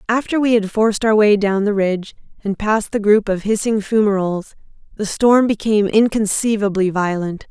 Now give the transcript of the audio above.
After we had forced our way down the ridge and past the group of hissing fumaroles, the storm became inconceivably violent.